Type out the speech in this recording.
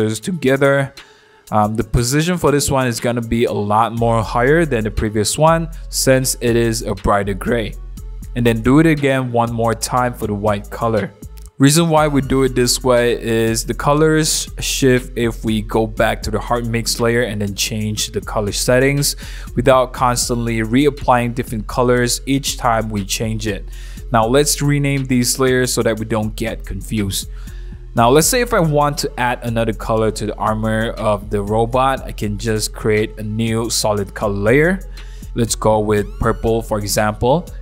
together. The position for this one is going to be a lot more higher than the previous one since it is a brighter gray. And then do it again one more time for the white color. Reason why we do it this way is the colors shift if we go back to the hard mix layer and then change the color settings without constantly reapplying different colors each time we change it. Now let's rename these layers so that we don't get confused. Now let's say if I want to add another color to the armor of the robot, I can just create a new solid color layer. Let's go with purple for example.